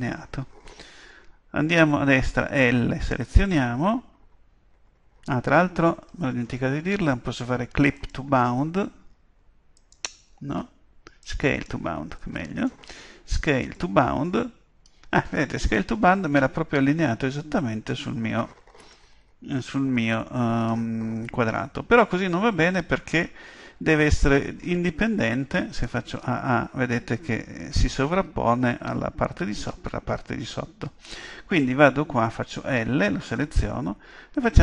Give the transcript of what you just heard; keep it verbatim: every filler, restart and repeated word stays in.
Andiamo a destra, L, selezioniamo. Ah, tra l'altro, me l'ho dimenticato di dirla, posso fare clip to bound, no, scale to bound, che meglio, scale to bound. Ah, vedete, scale to bound me l'ha proprio allineato esattamente sul mio, sul mio um, quadrato, però così non va bene perché deve essere indipendente. Se faccio A A, vedete che si sovrappone alla parte di sopra e alla parte di sotto. Quindi vado qua, faccio L, lo seleziono e facciamo